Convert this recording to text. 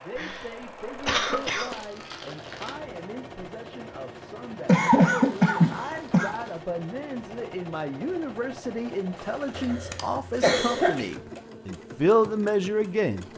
They say figures don't lie, and I am in possession of some that I've got a bonanza in my University Intelligence Office company. And fill the measure again.